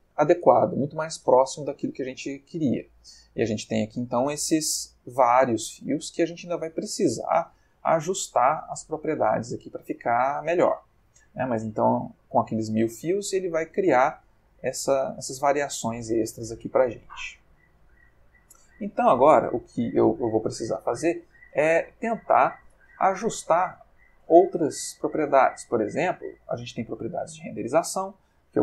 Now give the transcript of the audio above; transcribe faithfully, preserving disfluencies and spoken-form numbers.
adequado, muito mais próximo daquilo que a gente queria. E a gente tem aqui então esses vários fios que a gente ainda vai precisar ajustar as propriedades aqui para ficar melhor. Né? Mas então, com aqueles mil fios, ele vai criar essa, essas variações extras aqui para a gente. Então agora, o que eu, eu vou precisar fazer é tentar ajustar outras propriedades. Por exemplo, a gente tem propriedades de renderização,